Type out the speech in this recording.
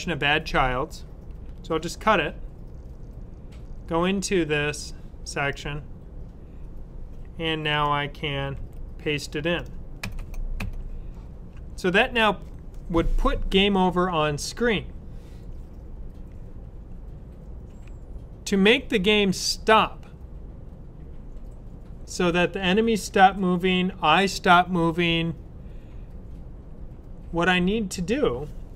a bad child. So I'll just cut it. Go into this section. And now I can paste it in. So that now would put Game Over on screen. To make the game stop, so that the enemies stop moving, I stop moving, what I need to do